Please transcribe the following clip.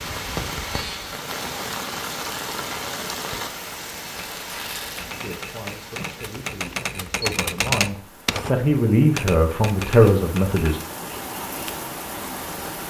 That he relieved her from the terrors of Methodism.